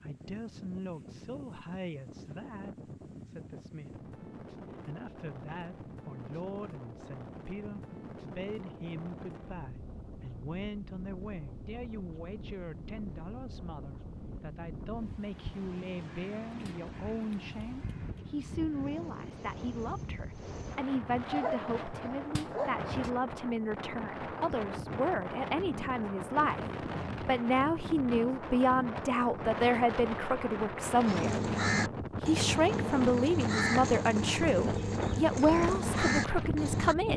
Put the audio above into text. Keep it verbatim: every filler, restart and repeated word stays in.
"It doesn't look so high as that," said the smith. And after that our Lord and Saint Peter bade him goodbye, and went on their way. "Dare you wager ten dollars, mother, that I don't make you lay bare your own shame?" He soon realized that he loved her, and he ventured to hope timidly that she loved him in return. Others were at any time in his life, but now he knew beyond doubt that there had been crooked work somewhere. He shrank from believing his mother untrue, yet where else could the crookedness come in?